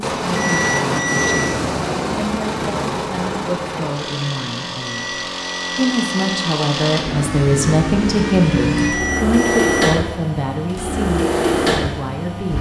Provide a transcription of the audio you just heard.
Inasmuch, however, as there is nothing to hinder current withdrawal from battery C and wire B,